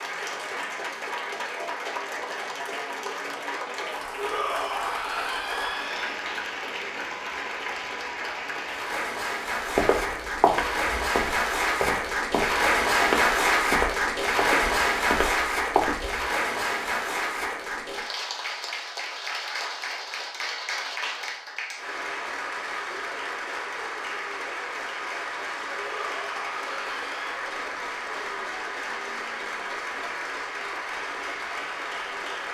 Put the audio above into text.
(no speech)